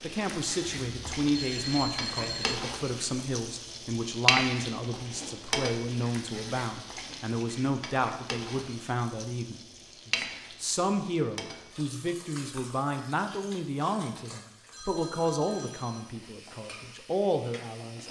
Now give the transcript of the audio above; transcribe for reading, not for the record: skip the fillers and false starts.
The camp was situated 20 days' march from Carthage at the foot of some hills in which lions and other beasts of prey were known to abound, and there was no doubt that they would be found that evening. Some hero whose victories will bind not only the army to them, but will cause all the common people of Carthage, all her allies,